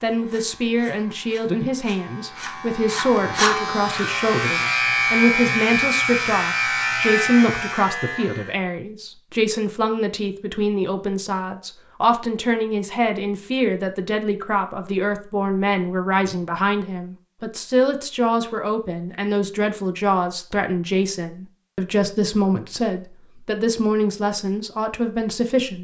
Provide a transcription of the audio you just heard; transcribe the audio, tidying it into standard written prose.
Then with the spear and shield in his hands, with his sword girt across his shoulders, and with his mantle stripped off, Jason looked across the field of Ares. Jason flung the teeth between the open sods, often turning his head in fear that the deadly crop of the Earth-born men were rising behind him. But still its jaws were open, and those dreadful jaws threatened Jason. Just this moment said that this morning's lessons ought to have been sufficient.